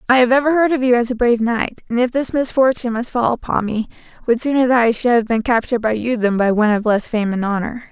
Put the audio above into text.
I have ever heard of you as a brave knight, and if this misfortune must fall upon me, would sooner that I should have been captured by you than by one of less fame and honor.